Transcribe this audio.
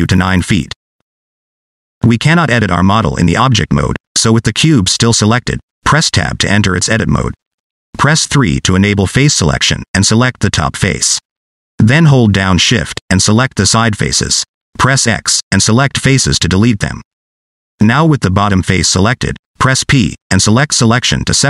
to 9 feet. We cannot edit our model in the object mode, so with the cube still selected, press Tab to enter its edit mode. Press 3 to enable face selection and select the top face. Then hold down Shift and select the side faces. Press X and select faces to delete them. Now with the bottom face selected, press P and select selection to separate